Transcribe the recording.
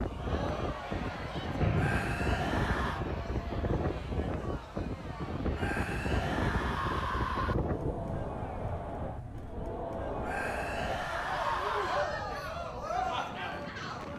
(no speech)